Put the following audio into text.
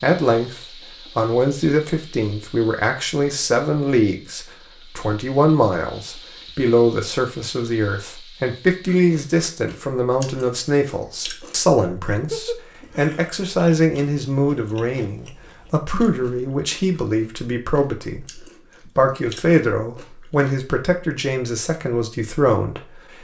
At length, on Wednesday the 15th, we were actually 7 leagues, 21 miles, below the surface of the earth, and 50 leagues distant from the mountain of Snæfell's. Sullen prince, and exercising in his mood of reigning a prudery which he believed to be probity. Barkilphedro, when his protector James II was dethroned,